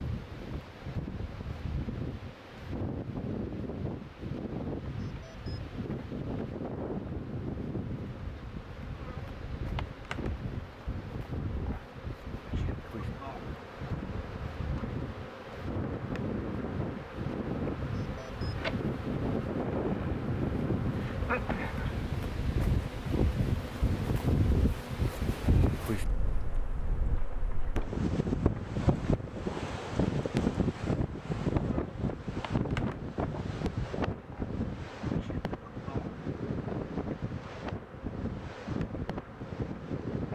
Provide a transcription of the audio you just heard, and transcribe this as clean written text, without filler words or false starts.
(no speech)